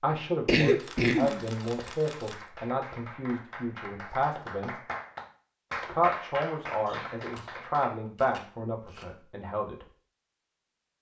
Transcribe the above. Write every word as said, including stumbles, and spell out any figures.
I should have, boys. I've been more careful and not confused future with past events. Caught Chalmers' arm as it was traveling back for an uppercut and held it.